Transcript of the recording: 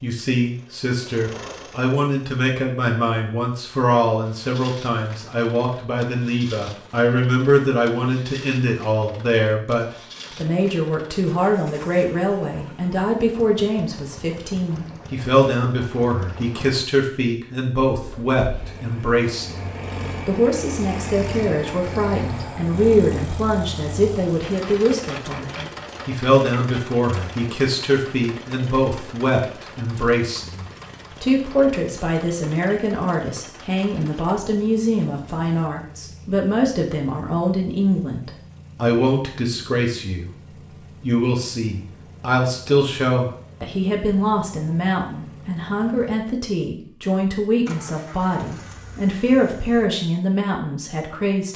You see, sister, I wanted to make up my mind once for all, and several times I walked by the Neva. I remember that I wanted to end it all there, but... The Major worked too hard on the great railway and died before James was 15. He fell down before her. He kissed her feet, and both wept, embracing. The horses next their carriage were frightened and reared and plunged as if they would hit the rooster fly. He fell down before her. He kissed her feet, and both wept, embracing. 2 portraits by this American artist hang in the Boston Museum of Fine Arts, but most of them are owned in England. I won't disgrace you. You will see. I'll still show... He had been lost in the mountain, and hunger and fatigue, joined to weakness of body, and fear of perishing in the mountains, had crazed